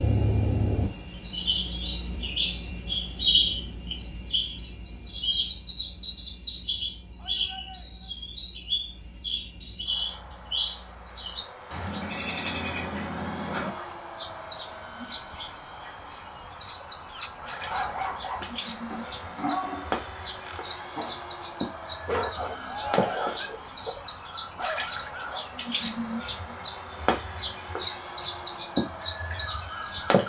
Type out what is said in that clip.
(no speech)